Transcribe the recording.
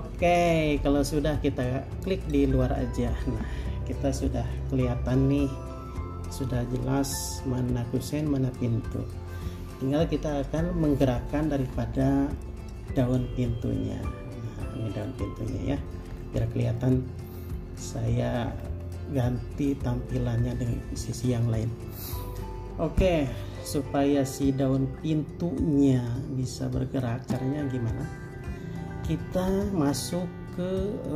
Oke, kalau sudah kita klik di luar aja. Nah, kita sudah kelihatan nih, sudah jelas mana kusen mana pintu. Tinggal kita akan menggerakkan daripada daun pintunya. Nah, ini daun pintunya ya, biar kelihatan. Saya ganti tampilannya dengan sisi yang lain. Oke, supaya si daun pintunya bisa bergerak, caranya gimana? Kita masuk ke